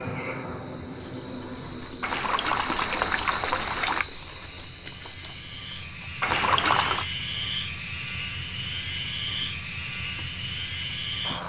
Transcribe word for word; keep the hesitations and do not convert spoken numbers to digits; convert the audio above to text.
(no speech)